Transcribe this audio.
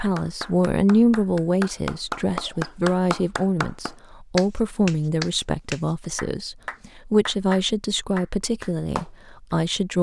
palace were innumerable waiters dressed with variety of ornaments, all performing their respective offices, which if I should describe particularly, I should draw